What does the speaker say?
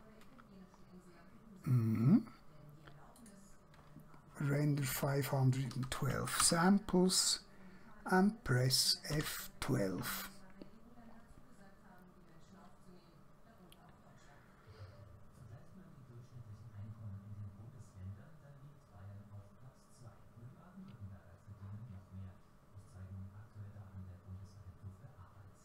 Render 512 samples and press F12.